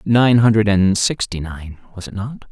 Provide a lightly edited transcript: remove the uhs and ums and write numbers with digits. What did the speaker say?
969, was it not?